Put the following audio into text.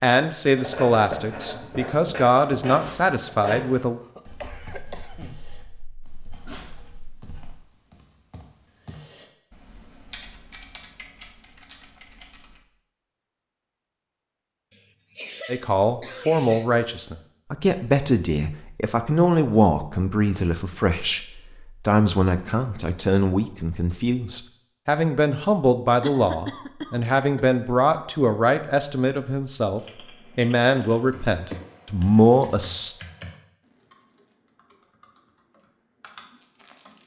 And, say the scholastics, because God is not satisfied with a... they call formal righteousness. I get better, dear, if I can only walk and breathe a little fresh. Times when I can't, I turn weak and confused. Having been humbled by the law, and having been brought to a right estimate of himself, a man will repent.